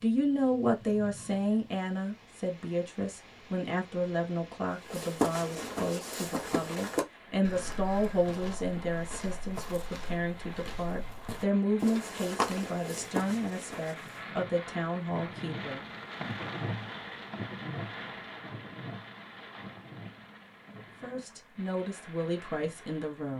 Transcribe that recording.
"Do you know what they are saying, Anna?" said Beatrice, when after 11 o'clock the bar was closed to the public, and the stall holders and their assistants were preparing to depart, their movements hastened by the stern aspect of the town hall keeper. First noticed Willie Price in the room.